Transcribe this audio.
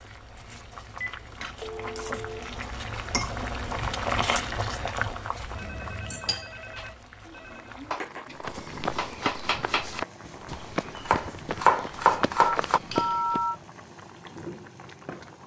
(no speech)